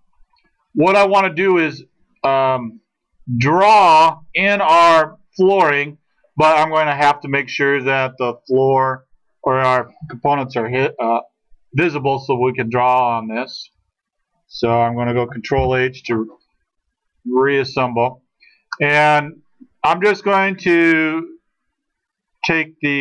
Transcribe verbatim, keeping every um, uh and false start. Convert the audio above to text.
what I want to do is um, draw in our flooring, but I'm going to have to make sure that the floor or our components are hit, uh, visible so we can draw on this. So I'm going to go Control H to reassemble, and I'm just going to take the